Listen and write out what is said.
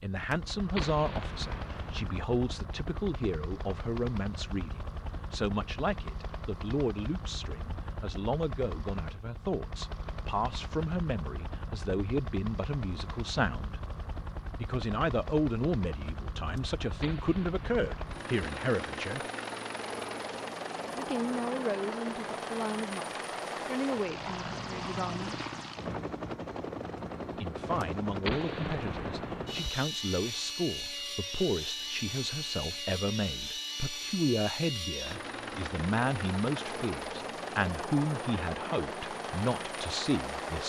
In the handsome hussar officer, she beholds the typical hero of her romance reading, so much like it that Lord Lutestring has long ago gone out of her thoughts, passed from her memory as though he had been but a musical sound. Because in either olden or medieval times such a thing couldn't have occurred, here in Herefordshire. The king now arose and took up the line of march, turning away from the country of his army. In fine, among all the competitors, she counts lowest score, the poorest she has herself ever made. Peculiar headgear is the man he most fears, and whom he had hoped not to see this